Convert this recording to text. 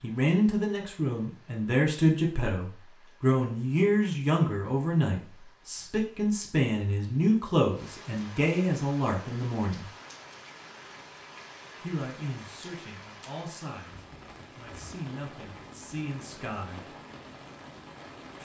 He ran into the next room, and there stood Geppetto, grown years younger overnight, spick and span in his new clothes, and gay as a lark in the morning. "Here I am searching on all sides, and I see nothing but sea and sky."